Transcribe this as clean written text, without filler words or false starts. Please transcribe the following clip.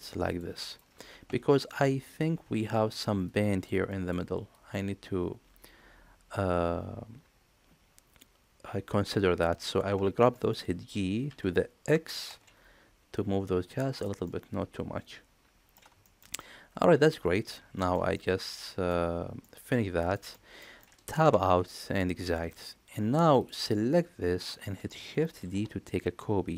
it's like this, because I think we have some band here in the middle. I need to consider that. So I will grab those, hit G to the X to move those guys a little bit, not too much. Alright, that's great. Now I just finish that, tab out and exit, and now select this and hit Shift D to take a copy.